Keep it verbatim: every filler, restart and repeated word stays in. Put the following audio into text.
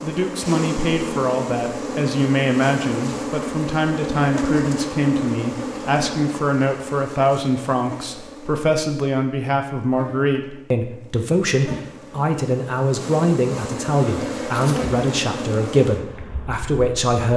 The Duke's money paid for all that, as you may imagine, but from time to time Prudence came to me, asking for a note for a thousand francs, professedly on behalf of Marguerite. In devotion, I did an hour's grinding at Italian and read a chapter of Gibbon, after which I heard